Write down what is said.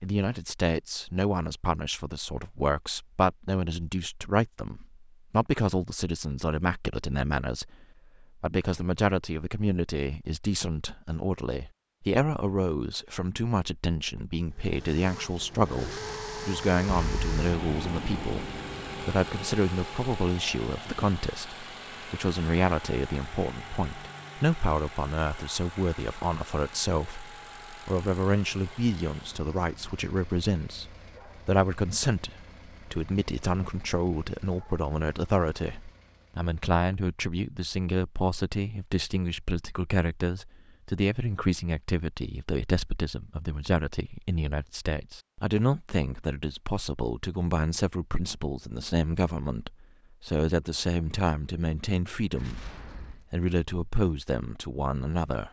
In the United States, no one is punished for this sort of works, but no one is induced to write them. Not because all the citizens are immaculate in their manners, but because the majority of the community is decent and orderly. The error arose from too much attention being paid to the actual struggle which was going on between the nobles and the people, without considering the probable issue of the contest, which was in reality the important point. No power upon earth is so worthy of honor for itself, or of reverential obedience to the rights which it represents, that I would consent to admit its uncontrolled and all-predominant authority. I am inclined to attribute the singular paucity of distinguished political characters to the ever-increasing activity of the despotism of the majority in the United States. I do not think that it is possible to combine several principles in the same government, so as at the same time to maintain freedom, and really to oppose them to one another.